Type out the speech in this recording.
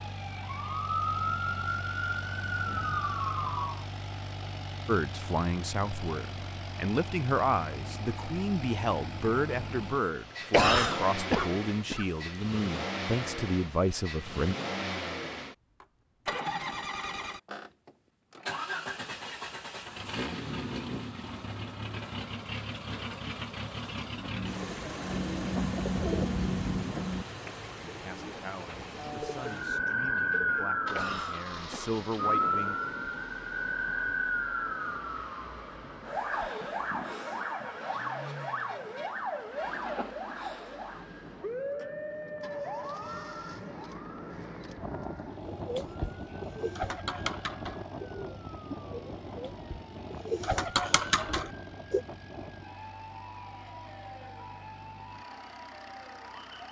Birds flying southward, and lifting her eyes, the queen beheld bird after bird fly across the golden shield of the moon, thanks to the advice of a friend. Silver white wing.